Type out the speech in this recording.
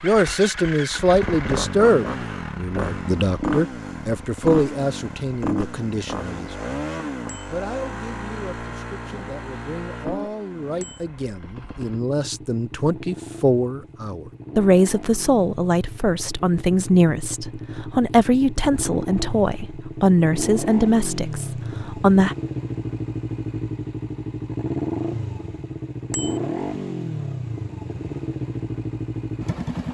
Your system is slightly disturbed, remarked the doctor, after fully ascertaining the condition of his patient. But I'll give you a prescription that will bring all right again in less than 24 hours. The rays of the soul alight first on things nearest, on every utensil and toy, on nurses and domestics, on the...